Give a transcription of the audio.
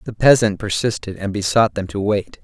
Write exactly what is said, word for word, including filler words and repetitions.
The peasant persisted and besought them to wait.